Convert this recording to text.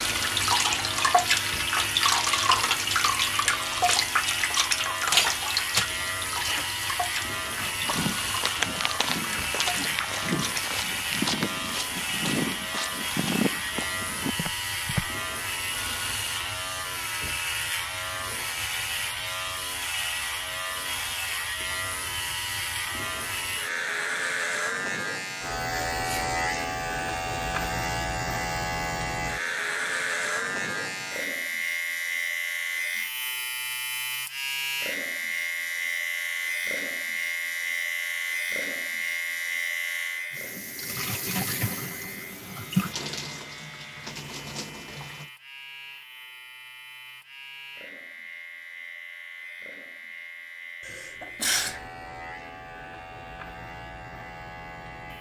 (no speech)